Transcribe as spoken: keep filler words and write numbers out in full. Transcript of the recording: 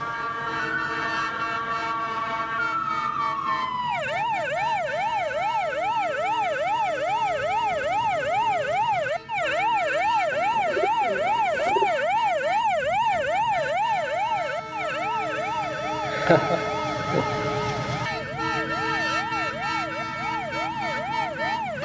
(no speech)